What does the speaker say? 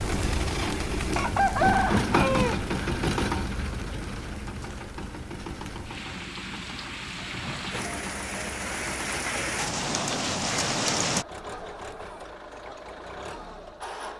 (no speech)